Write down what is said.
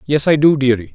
Yes, I do, dearie.